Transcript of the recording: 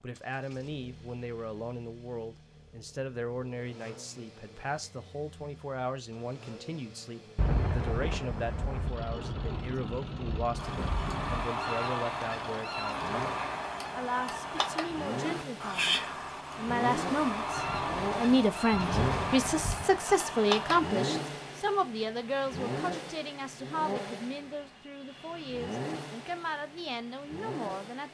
But if Adam and Eve, when they were alone in the world, instead of their ordinary night's sleep, had passed the whole 24 hours in one continued sleep, the duration of that 24 hours had been irrevocably lost to them, and been forever left out of their account. Alas, speak to me more gently, Father. In my last moments, I need a friend. We successfully accomplished. Some of the other girls were cogitating as to how they could meander through the 4 years and come out at the end knowing no more than at